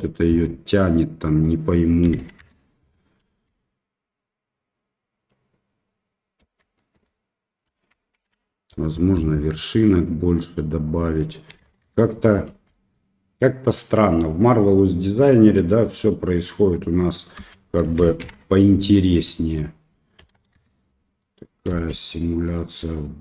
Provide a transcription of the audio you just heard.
Это ее тянет там, не пойму. Возможно, вершинок больше добавить. Как-то странно. В Marvelous дизайнере, да, все происходит у нас как бы поинтереснее. Такая симуляция.